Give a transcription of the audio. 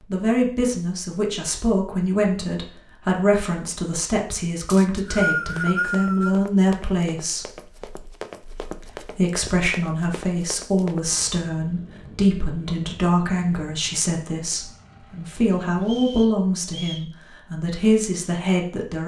The very business of which I spoke when you entered had reference to the steps he is going to take to make them learn their place. The expression on her face, always stern, deepened into dark anger as she said this, and feel how all belongs to him, and that his is the head that directs